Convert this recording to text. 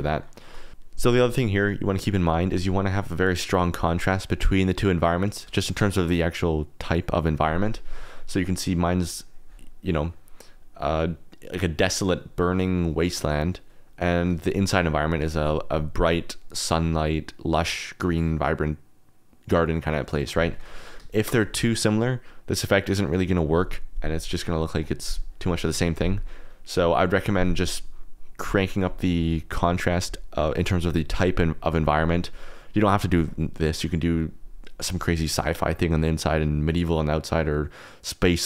that. So the other thing here you want to keep in mind is you want to have a very strong contrast between the two environments, just in terms of the actual type of environment. So you can see mine's, you know, like a desolate burning wasteland, and the inside environment is a bright sunlight, lush, green, vibrant garden kind of place, right? If they're too similar, this effect isn't really going to work, and it's just going to look like it's too much of the same thing. So I'd recommend just cranking up the contrast in terms of the type of environment. You don't have to do this. You can do some crazy sci-fi thing on the inside and medieval on the outside, or space